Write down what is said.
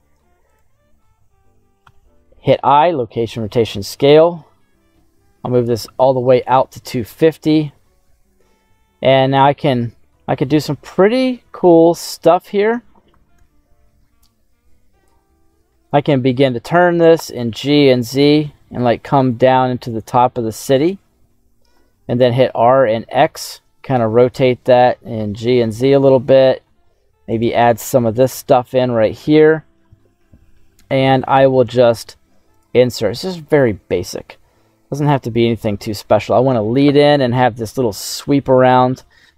Hit I, location, rotation, scale. I'll move this all the way out to 250. And now I could do some pretty cool stuff here. I can begin to turn this in G and Z and like come down into the top of the city. And then hit R and X, kind of rotate that in G and Z a little bit. Maybe add some of this stuff in right here. And I will just insert. It's just very basic. Doesn't have to be anything too special. I want to lead in and have this little sweep around